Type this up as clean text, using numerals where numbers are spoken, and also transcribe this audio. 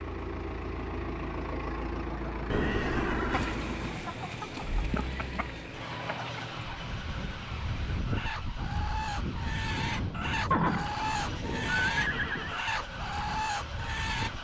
(no speech)